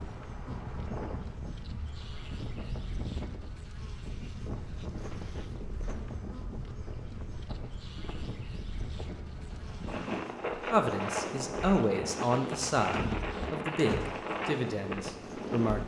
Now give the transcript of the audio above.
Providence is always on the side of the big dividends, remarked